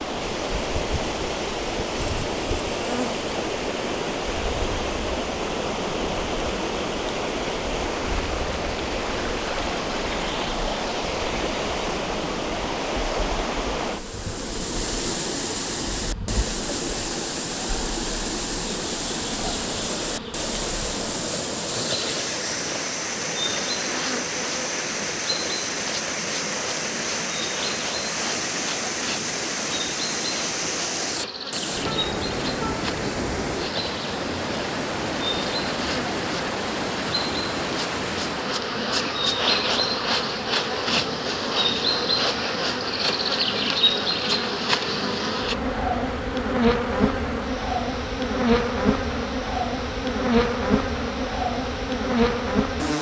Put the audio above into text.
(no speech)